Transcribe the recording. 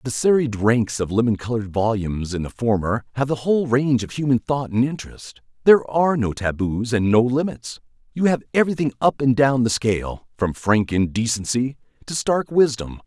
The serried ranks of lemon-colored volumes in the former have the whole range of human thought and interest. There are no taboos and no limits. You have everything up and down the scale, from frank indecency to stark wisdom,